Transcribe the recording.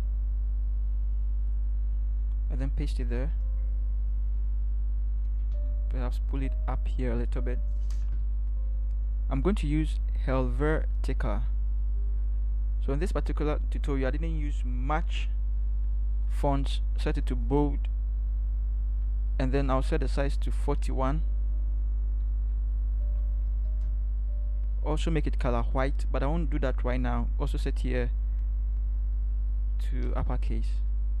and then paste it there. Perhaps pull it up here a little bit. I'm going to use Helvetica. So in this particular tutorial I didn't use match fonts, set it to bold, and then I'll set the size to 41. Also make it color white, but I won't do that right now. Also set here to uppercase.